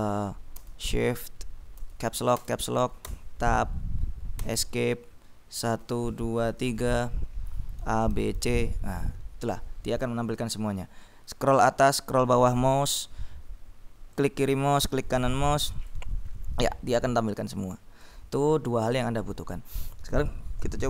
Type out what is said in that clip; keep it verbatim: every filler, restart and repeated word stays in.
uh, shift caps lock caps lock tab escape satu dua tiga A B C. Nah itulah dia akan menampilkan semuanya. Scroll atas, scroll bawah mouse, klik kiri mouse, klik kanan mouse, ya dia akan tampilkan semua. Itu dua hal yang Anda butuhkan. Sekarang kita coba